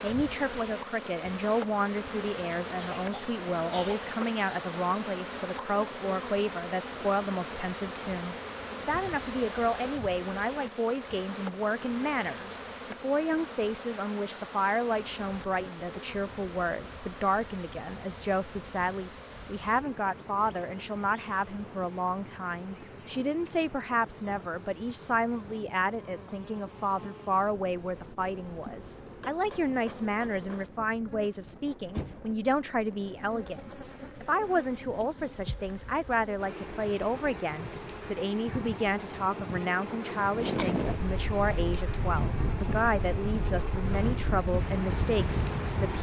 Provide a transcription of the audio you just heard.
Amy chirped like a cricket, and Joe wandered through the airs at her own sweet will, always coming out at the wrong place for the croak or quaver that spoiled the most pensive tune. It's bad enough to be a girl anyway when I like boys' games and work and manners. The 4 young faces on which the firelight shone brightened at the cheerful words, but darkened again as Joe said sadly, "We haven't got father and shall not have him for a long time." She didn't say perhaps never, but each silently added it, thinking of father far away where the fighting was. "I like your nice manners and refined ways of speaking when you don't try to be elegant. If I wasn't too old for such things, I'd rather like to play it over again," said Amy, who began to talk of renouncing childish things at the mature age of 12. The guy that leads us through many troubles and mistakes to the